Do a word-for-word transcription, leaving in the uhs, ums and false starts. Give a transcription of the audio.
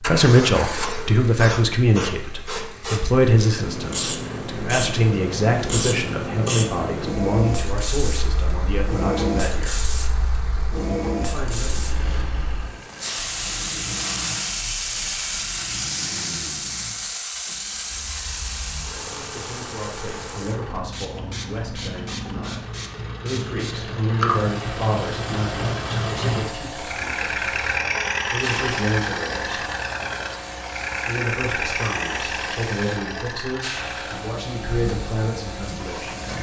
Professor Mitchell, to whom the fact was communicated, employed his assistants to ascertain the exact position of heavenly bodies belonging to our solar system on the equinox of that year. Were all placed wherever possible on the west bank of the Nile. Those Greeks whom we regarded the fathers of mathematics were simply people. They were the first land surveyors. They were the first astronomers, calculating eclipses and watching the created planets and constellations.